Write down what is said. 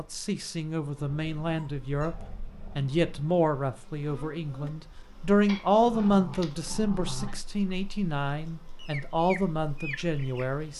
ceasing over the mainland of Europe, and yet more roughly over England, during all the month of December 1689 and all the month of January